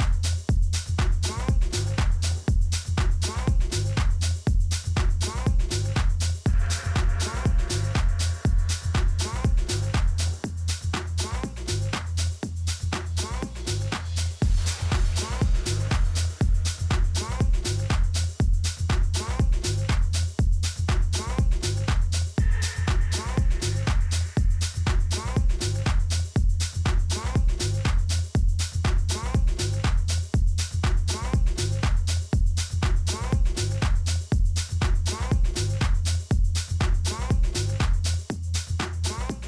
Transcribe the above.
(no speech)